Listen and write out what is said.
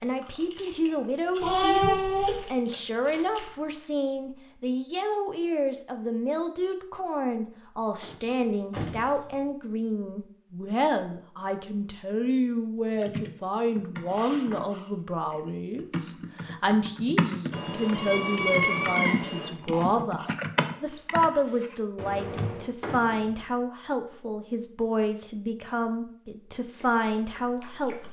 and I peeked into the widow's field, and sure enough, we're seeing the yellow ears of the mildewed corn, all standing stout and green. Well, I can tell you where to find one of the brownies, and he can tell you where to find his brother. The father was delighted to find how helpful his boys had become,